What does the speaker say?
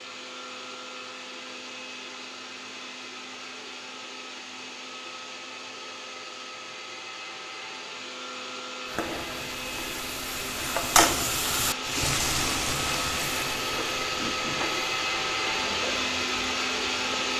(no speech)